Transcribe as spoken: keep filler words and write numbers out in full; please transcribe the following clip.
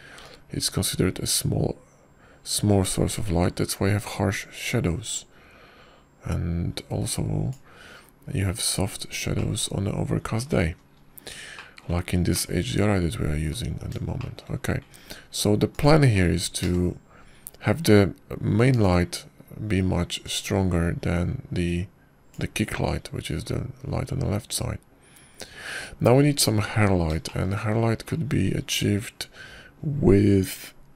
It's considered a small, small source of light. That's why you have harsh shadows. And also you have soft shadows on an overcast day, like in this H D R I that we are using at the moment. Okay, so the plan here is to have the main light be much stronger than the the kick light, which is the light on the left side. Now we need some hair light, and hair light could be achieved with